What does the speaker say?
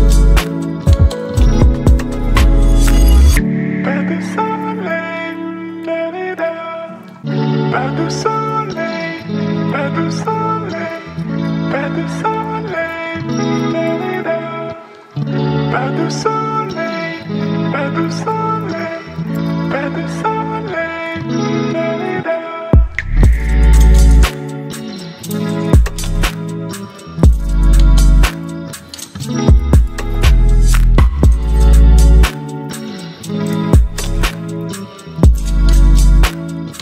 (no speech)